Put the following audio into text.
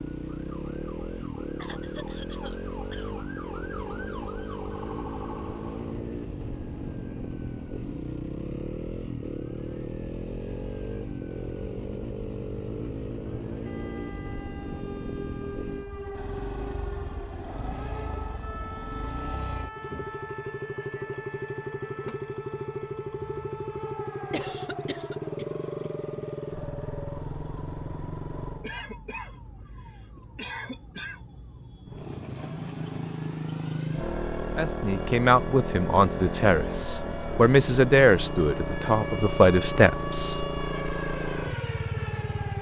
Ethne came out with him onto the terrace, where Mrs. Adair stood at the top of the flight of steps.